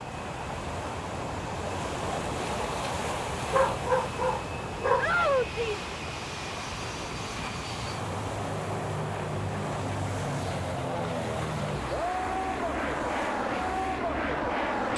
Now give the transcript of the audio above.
(no speech)